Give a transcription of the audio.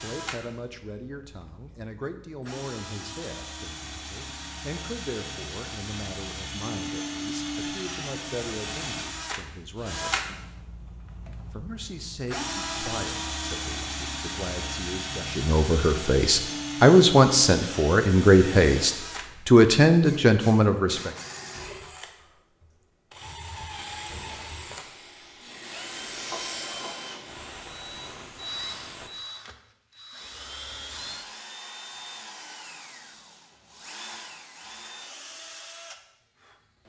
Blake had a much readier tongue and a great deal more in his head than usual, and could therefore, in the matter of mind at least, appear to much better advantage than his rival. "For mercy's sake, keep quiet," said the lady, the glad tears gushing over her face. "I was once sent for in great haste to attend a gentleman of respect."